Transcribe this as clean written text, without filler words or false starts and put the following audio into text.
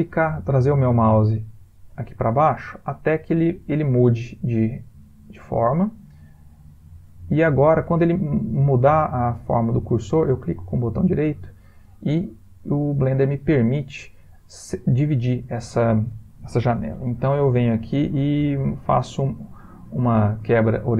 trazer o meu mouse aqui para baixo até que ele mude de forma. E agora, quando ele mudar a forma do cursor, eu clico com o botão direito e o Blender me permite dividir essa janela. Então eu venho aqui e faço uma quebra horizontal.